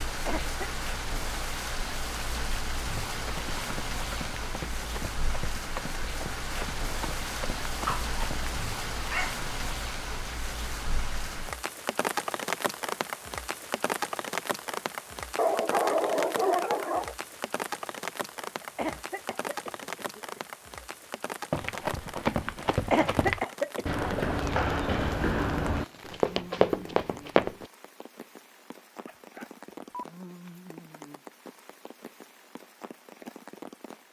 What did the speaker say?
(no speech)